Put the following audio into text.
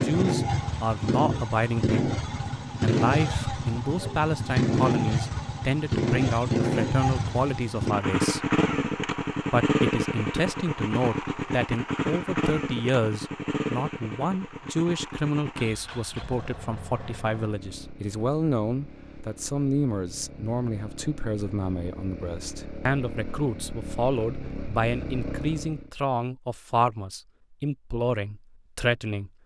Jews are law-abiding people, and life in those Palestine colonies tended to bring out the fraternal qualities of our race. But it is interesting to note that in over 30 years, not one Jewish criminal case was reported from 45 villages. It is well known that some lemurs normally have 2 pairs of mammae on the breast. The band of recruits were followed by an increasing throng of farmers, imploring, threatening,